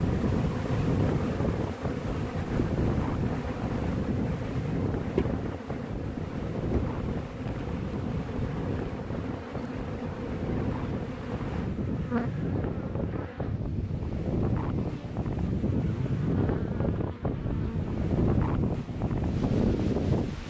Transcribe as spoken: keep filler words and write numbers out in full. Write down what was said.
(no speech)